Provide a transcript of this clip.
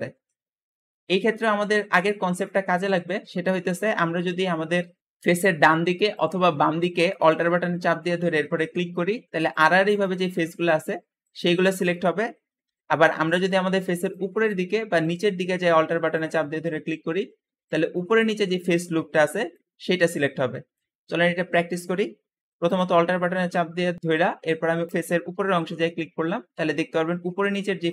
থাকবে। এই ক্ষেত্রে আমাদের আগের কনসেপ্টটা কাজে লাগবে, সেটা হইতেছে আমরা যদি আমাদের ফেসের ডান দিকে অথবা বাম দিকে অল্টার বাটনে চাপ দিয়ে ধরে এরপরে ক্লিক করি, তাহলে আড়াআড়ি ভাবে যে ফেসগুলো আছে সেইগুলো সিলেক্ট হবে। আবার আমরা যদি আমাদের ফেসের উপরের দিকে বা নিচের দিকে যে অল্টার বাটনে চাপ দিয়ে ধরে ক্লিক করি, তাহলে উপরে নিচে যে ফেস লুকটা আছে সেটা সিলেক্ট হবে। চলেন এটা প্র্যাকটিস করি। প্রথমত অল্টার বাটনে চাপ দিয়ে ধরে এরপর আমি ফেসের উপরের অংশে যাই ক্লিক করলাম, তাহলে দেখতে পারবেন উপরে নিচের যে